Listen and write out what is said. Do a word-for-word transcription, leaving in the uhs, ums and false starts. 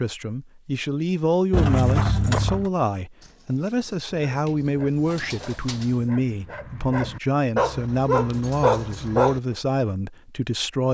Tristram, ye shall leave all your malice, and so will I, and let us assay how we may win worship between you and me upon this giant Sir Nabon le Noire that is lord of this island, to destroy him.